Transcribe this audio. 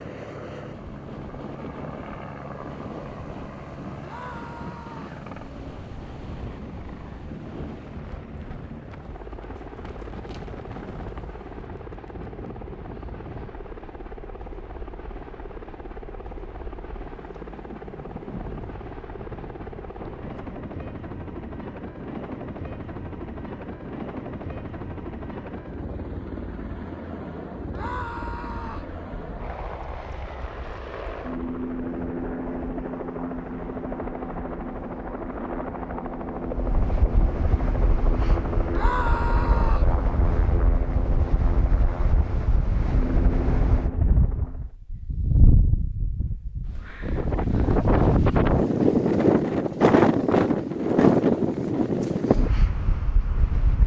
(no speech)